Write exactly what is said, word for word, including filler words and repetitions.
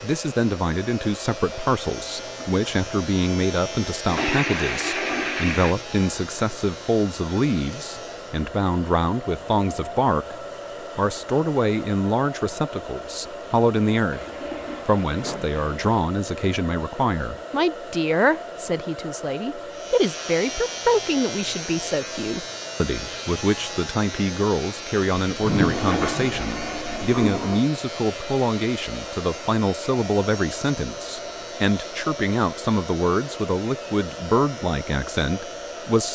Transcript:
This is then divided into separate parcels, which, after being made up into stout packages, enveloped in successive folds of leaves, and bound round with thongs of bark, are stored away in large receptacles hollowed in the earth, from whence they are drawn as occasion may require. "My dear," said he to his lady, "it is very provoking that we should be so few." With which the Typee girls carry on an ordinary conversation, giving a musical prolongation to the final syllable of every sentence, and chirping out some of the words with a liquid bird-like accent, was